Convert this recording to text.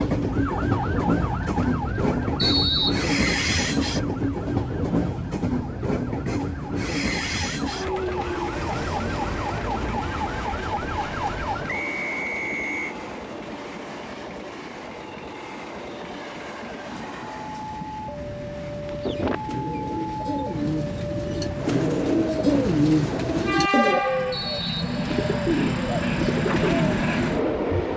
(no speech)